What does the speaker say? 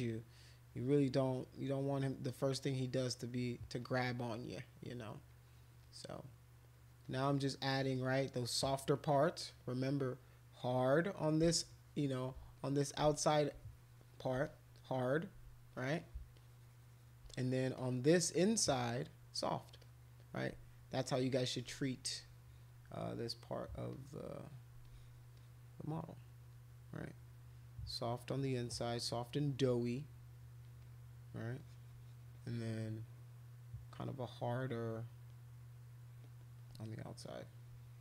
You really don't want him, the first thing he does to grab on you, you know. So now I'm just adding, right, those softer parts. Remember, hard on this, you know, on this outside part, hard, right? And then on this inside, soft, right? That's how you guys should treat this part of the model, right? Soft on the inside, soft and doughy, right? And then kind of a harder on the outside.